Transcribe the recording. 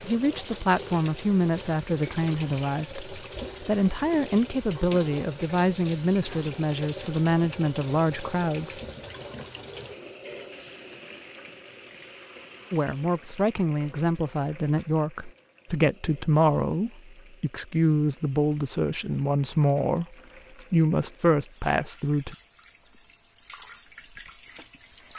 He reached the platform a few minutes after the train had arrived. That entire incapability of devising administrative measures for the management of large crowds, where more strikingly exemplified than at York. To get to tomorrow, excuse the bold assertion once more, you must first pass through